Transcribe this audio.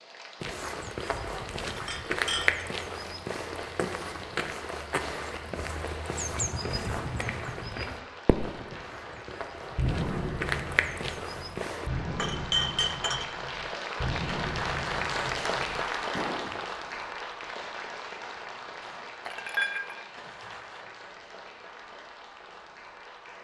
(no speech)